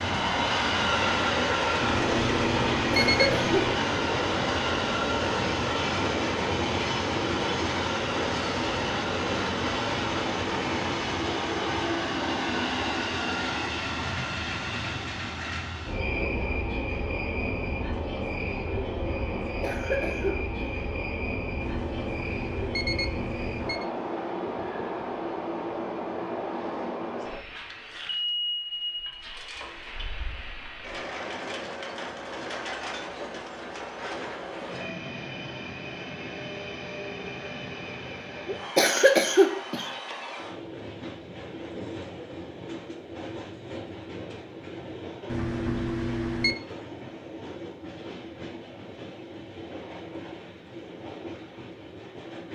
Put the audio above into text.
(no speech)